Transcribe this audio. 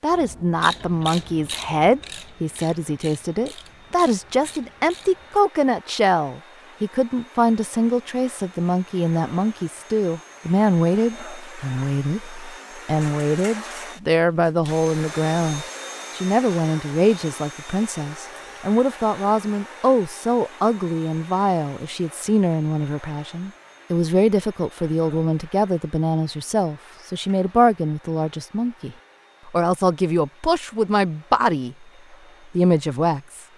"That is not the monkey's head," he said as he tasted it. "That is just an empty coconut shell." He couldn't find a single trace of the monkey in that monkey stew. The man waited and waited and waited, there by the hole in the ground. She never went into rages like the princess, and would have thought Rosamond so ugly and vile if she had seen her in one of her passions. It was very difficult for the old woman to gather the bananas herself, so she made a bargain with the largest monkey. "Or else I'll give you a push with my body," the image of wax.